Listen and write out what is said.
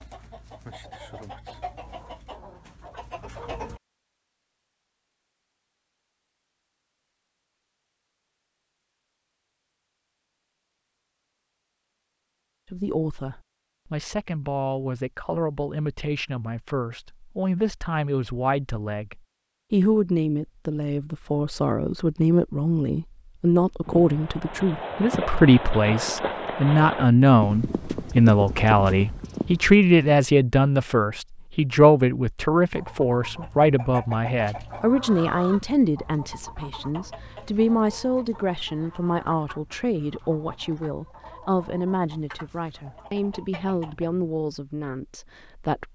ما تشربش. Of the author. My second ball was a colorable imitation of my first, only this time it was wide to leg. He who would name it the Lay of the Four Sorrows would name it wrongly, and not according to the truth. It is a pretty place, and not unknown in the locality. He treated it as he had done the first. He drove it with terrific force right above my head. Originally I intended Anticipations to be my sole digression from my art or trade, or what you will, of an imaginative writer. I aim to be held beyond the walls of Nantes, that